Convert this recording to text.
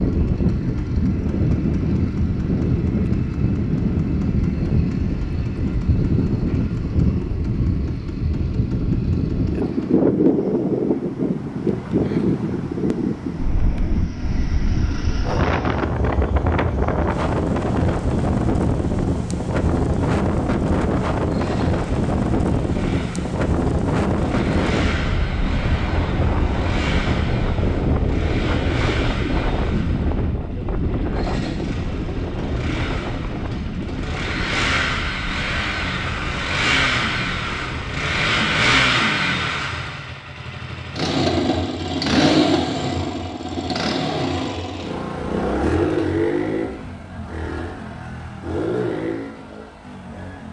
(no speech)